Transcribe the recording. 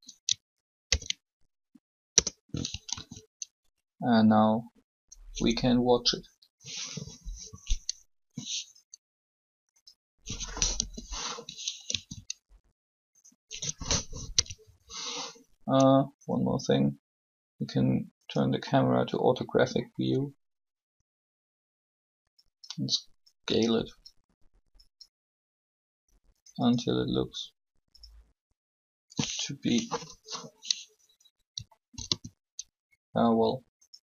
And now we can watch it. One more thing, you can turn the camera to orthographic view and scale it until it looks to be well,